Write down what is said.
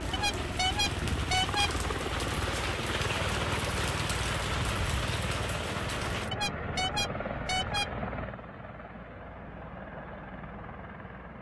(no speech)